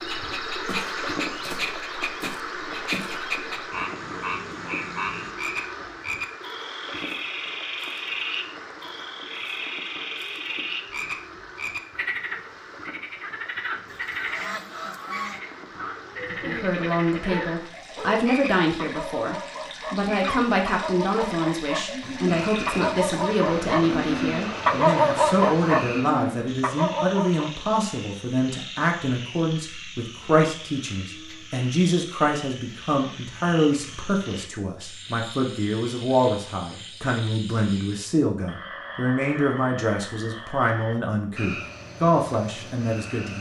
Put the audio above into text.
Heard along the table. I've never dined here before, but I come by Captain Donathorn's wish, and I hope it's not disagreeable to anybody here. They have so ordered their lives that it is utterly impossible for them to act in accordance with Christ's teachings, and Jesus Christ has become entirely superfluous to us. My footgear was of walrus hide, cunningly blended with seal gum. The remainder of my dress was as primal and uncouth. Gall flesh, and that is good to